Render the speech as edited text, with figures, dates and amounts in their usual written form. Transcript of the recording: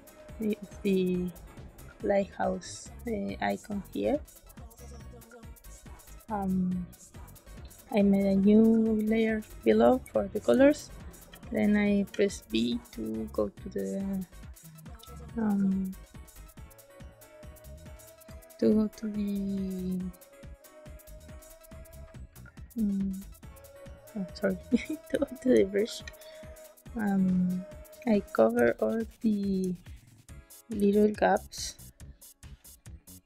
It's the lighthouse icon here. I made a new layer below for the colors. Then I press B to go to the to the brush. I cover all the little gaps